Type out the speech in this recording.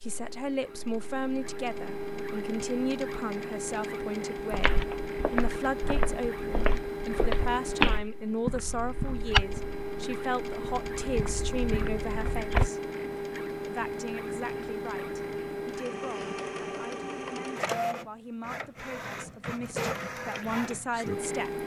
She set her lips more firmly together and continued upon her self-appointed way. When the floodgates opened, and for the first time in all the sorrowful years, she felt the hot tears streaming over her face. Of acting exactly right, he did wrong, and idly remembered while he marked the progress of the mischief that one decided step